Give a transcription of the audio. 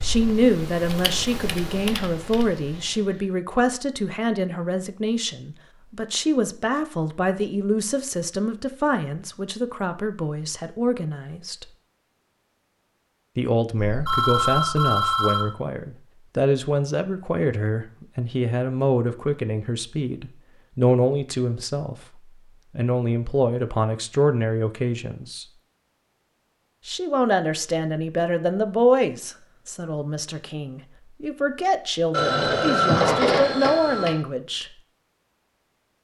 She knew that unless she could regain her authority, she would be requested to hand in her resignation, but she was baffled by the elusive system of defiance which the Cropper boys had organized. The old mare could go fast enough when required. That is, when Zeb required her, and he had a mode of quickening her speed, known only to himself, and only employed upon extraordinary occasions. "She won't understand any better than the boys," said old Mr. King. "You forget, children, these youngsters don't know our language."